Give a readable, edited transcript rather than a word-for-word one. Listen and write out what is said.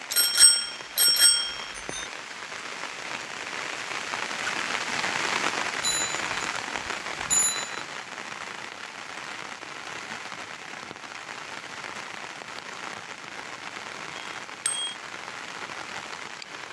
(no speech)